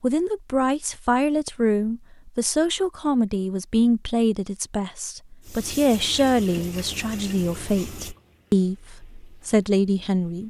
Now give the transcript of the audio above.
Within the bright, firelit room, the social comedy was being played at its best. But here surely was tragedy or fate. "Eve," said Lady Henry,